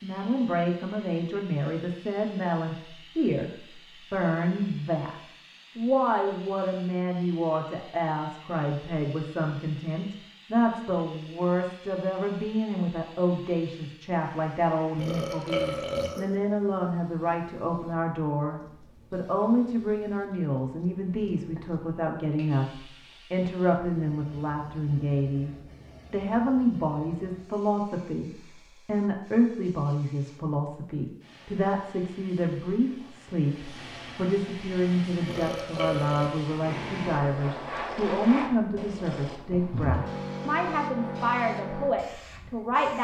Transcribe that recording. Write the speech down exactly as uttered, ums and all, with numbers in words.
Now embrace from of age or marry the said melon. Here, burn that. Why, what a man you are to ask, cried Peg with some contempt. That's the worst I've ever been in with an audacious chap like that old Nickleby. The men alone had the right to open our door, but only to bring in our mules, and even these we took without getting up, interrupting them with laughter and gaiety. The heavenly bodies is philosophy, and the earthly bodies is philosophy. To that succeeded a brief sleep, for disappearing into the depths of our love, we were like two divers who only come to the surface to take breath. Might have inspired the poet to write that